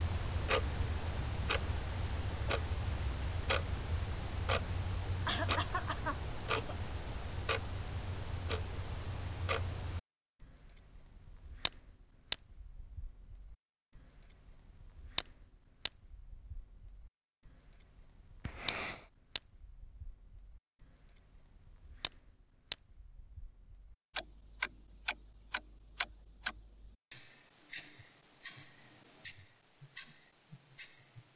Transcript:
(no speech)